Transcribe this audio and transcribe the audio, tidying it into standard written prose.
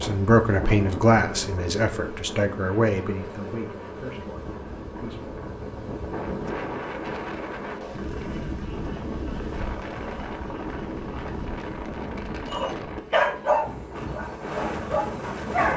and broken a pane of glass in his effort to stagger away beneath the weight of the firstborn.